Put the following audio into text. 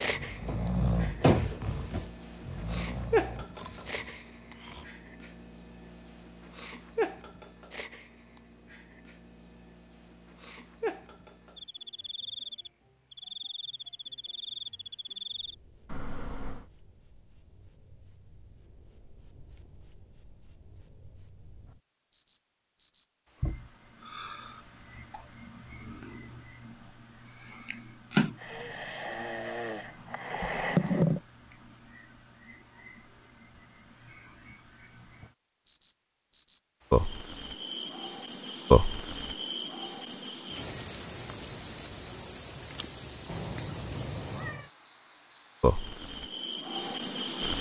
Oh.